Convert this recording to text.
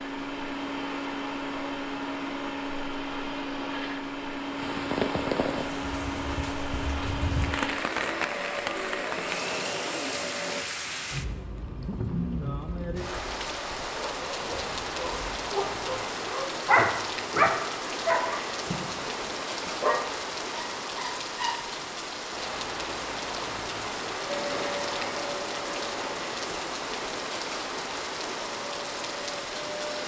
(no speech)